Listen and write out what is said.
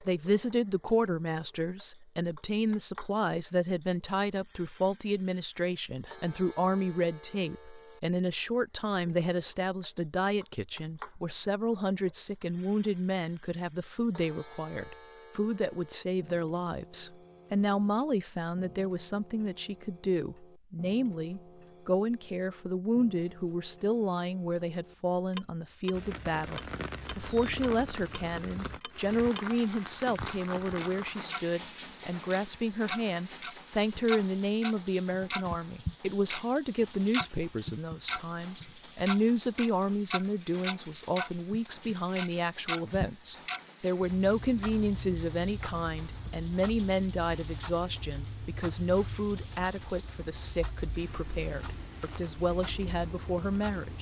They visited the quartermasters and obtained the supplies that had been tied up through faulty administration and through Army red tape. And in a short time they had established a diet kitchen where several hundred sick and wounded men could have the food they required, food that would save their lives. And now Molly found that there was something that she could do, namely, go and care for the wounded who were still lying where they had fallen on the field of battle. Before she left her cannon, General Greene himself came over to where she stood and, grasping her hand, thanked her in the name of the American Army. It was hard to get the newspapers in those times, and news of the armies and their doings was often weeks behind the actual events. There were no conveniences of any kind, and many men died of exhaustion because no food adequate for the sick could be prepared, cooked as well as she had before her marriage.